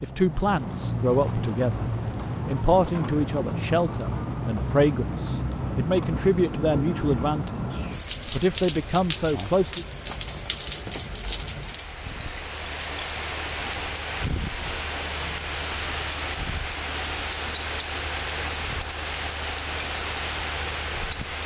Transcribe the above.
If two plants grow up together, imparting to each other shelter and fragrance, it may contribute to their mutual advantage. But if they become so closely...